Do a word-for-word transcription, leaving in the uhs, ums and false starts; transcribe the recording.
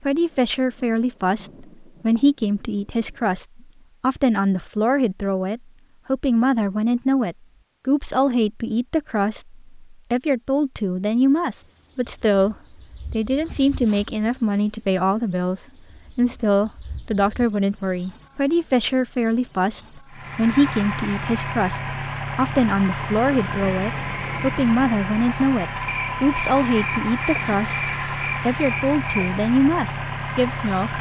Freddy Fisher fairly fussed when he came to eat his crust. Often on the floor he'd throw it, hoping Mother wouldn't know it. Goops all hate to eat the crust. If you're told to, then you must. But still, they didn't seem to make enough money to pay all the bills. And still, the doctor wouldn't worry. Freddy Fisher fairly fussed when he came to eat his crust. Often on the floor he'd throw it, hoping Mother wouldn't know it. Goops all hate to eat the crust. If you're told to, then you must. Gives milk,